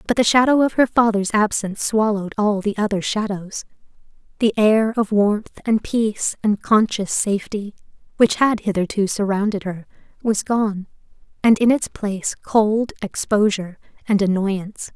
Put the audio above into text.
but the shadow of her father's absence swallowed all the other shadows. The air of warmth and peace and conscious safety, which had hitherto surrounded her, was gone, and in its place cold exposure and annoyance.